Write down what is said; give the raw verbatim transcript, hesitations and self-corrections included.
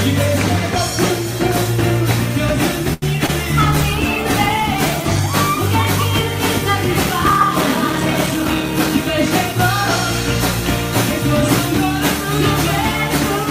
(no speech)